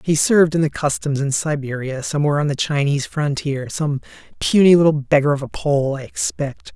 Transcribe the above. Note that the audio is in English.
He served in the customs in Siberia, somewhere on the Chinese frontier, some puny little beggar of a Pole, I expect.